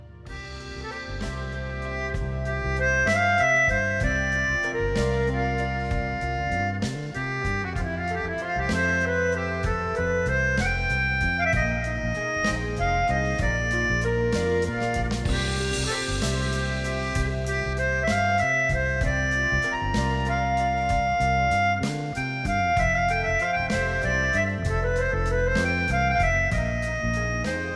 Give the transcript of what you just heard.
(no speech)